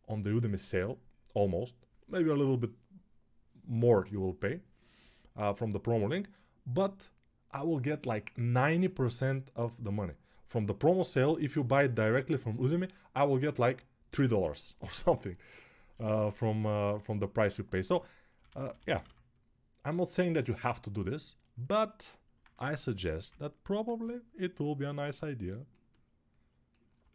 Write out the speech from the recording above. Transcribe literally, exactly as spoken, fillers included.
on the Udemy sale, almost. Maybe a little bit more you will pay uh, from the promo link, but I will get like ninety percent of the money. From the promo sale, if you buy it directly from Udemy, I will get like three dollars or something uh, from, uh, from the price you pay. So uh, yeah, I'm not saying that you have to do this, but I suggest that probably it will be a nice idea